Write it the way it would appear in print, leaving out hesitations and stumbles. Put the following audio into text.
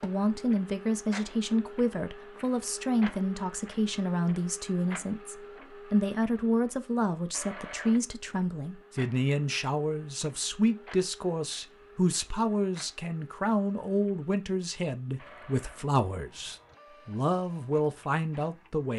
The wanton and vigorous vegetation quivered, full of strength and intoxication around these two innocents, and they uttered words of love which set the trees to trembling. Thynian showers of sweet discourse, whose powers can crown old winter's head with flowers. Love will find out the way.